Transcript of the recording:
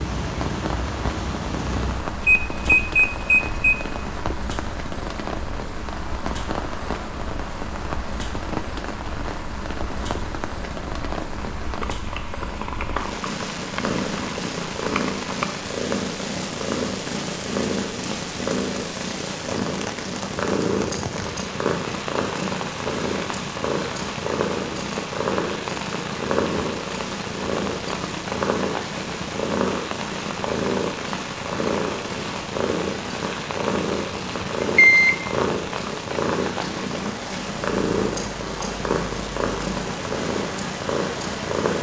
(no speech)